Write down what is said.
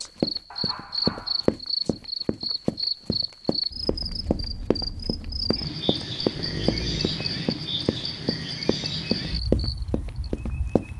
(no speech)